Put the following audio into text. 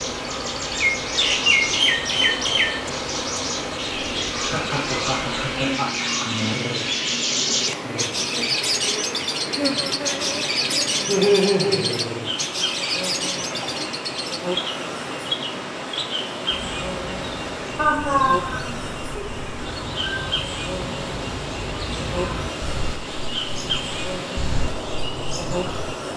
(no speech)